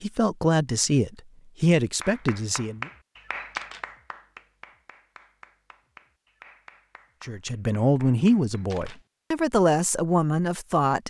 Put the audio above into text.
He felt glad to see it. He had expected to see it. Church had been old when he was a boy. Nevertheless, a woman of thought